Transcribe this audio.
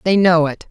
They know it.